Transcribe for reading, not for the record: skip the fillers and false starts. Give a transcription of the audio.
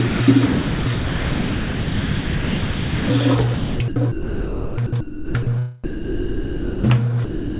(no speech)